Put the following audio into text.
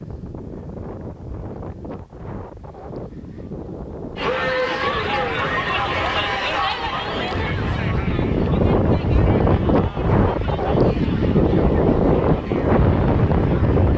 (no speech)